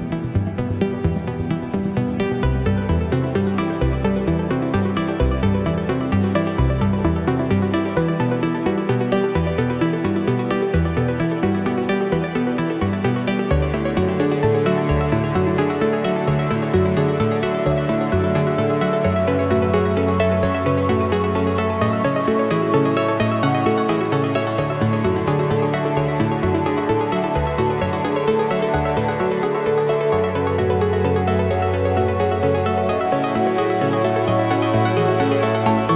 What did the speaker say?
(no speech)